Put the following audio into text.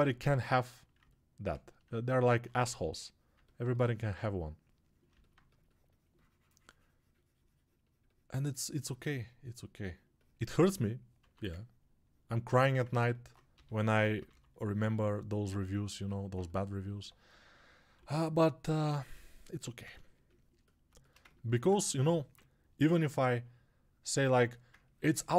Everybody can have that. They're like assholes. Everybody can have one. And it's okay. It's okay. It hurts me. Yeah. I'm crying at night when I remember those reviews, you know, those bad reviews. But it's okay. Because, you know, even if I say like, it's out